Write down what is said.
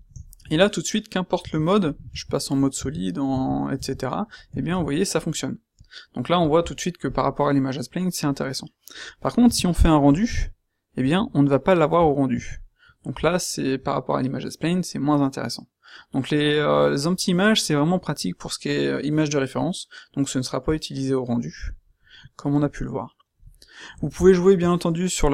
Et là, tout de suite, qu'importe le mode, je passe en mode solide, etc., et bien, vous voyez, ça fonctionne. Donc là, on voit tout de suite que par rapport à l'image Asplane, c'est intéressant. Par contre, si on fait un rendu, eh bien, on ne va pas l'avoir au rendu. Donc là, c'est par rapport à l'image Asplane, c'est moins intéressant. Donc les anti-images, c'est vraiment pratique pour ce qui est image de référence, donc ce ne sera pas utilisé au rendu, comme on a pu le voir. Vous pouvez jouer bien entendu sur